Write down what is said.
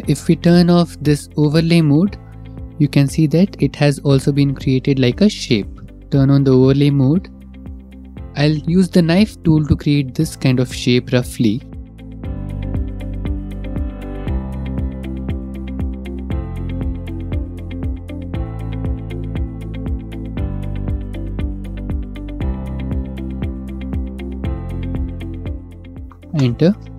If we turn off this overlay mode, you can see that it has also been created like a shape. Turn on the overlay mode. I'll use the knife tool to create this kind of shape roughly. Enter.